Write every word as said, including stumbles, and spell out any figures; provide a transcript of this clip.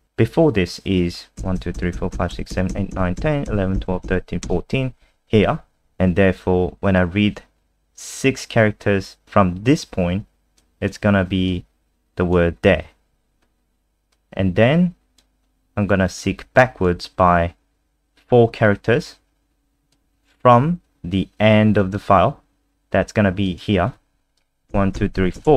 before this is one, two, three, four, five, six, seven, eight, nine, ten, eleven, twelve, thirteen, fourteen here. And therefore, when I read six characters from this point, it's gonna be the word there. And then I'm gonna seek backwards by four characters from the end of the file. That's gonna be here. One, two, three, four.